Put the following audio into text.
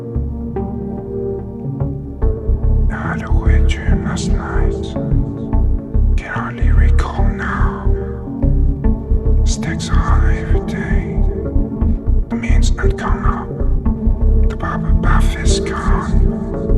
(no speech)